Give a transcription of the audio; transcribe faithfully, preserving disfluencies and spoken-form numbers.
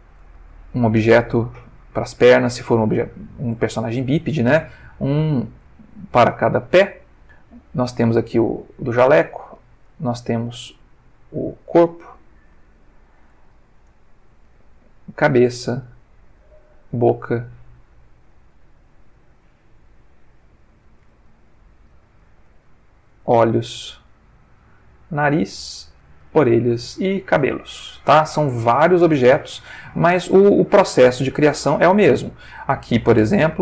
um objeto para as pernas, se for um, objeto, um personagem bípede, né? Um para cada pé. Nós temos aqui o do jaleco, nós temos o corpo, cabeça, boca, olhos, nariz, orelhas e cabelos, tá? São vários objetos, mas o, o processo de criação é o mesmo. Aqui, por exemplo,